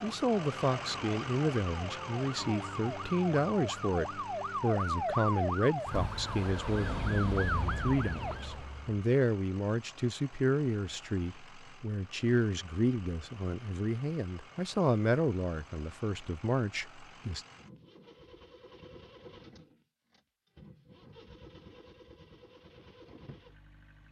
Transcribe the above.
We sold the fox skin in the village and received $13 for it, whereas a common red fox skin is worth no more than $3. From there we marched to Superior Street, where cheers greeted us on every hand. I saw a meadowlark on the 1st of March.